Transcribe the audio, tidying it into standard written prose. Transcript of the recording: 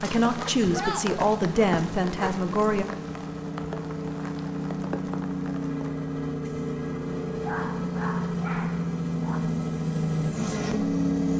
I cannot choose but see all the damn phantasmagoria.